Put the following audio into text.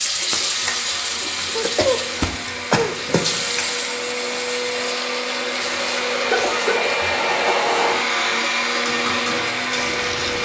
(no speech)